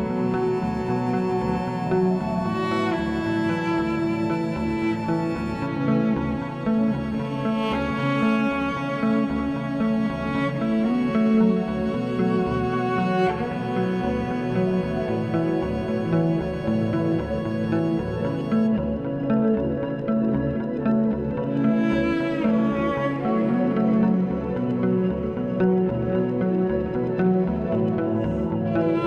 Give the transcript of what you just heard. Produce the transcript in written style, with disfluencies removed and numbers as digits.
(no speech)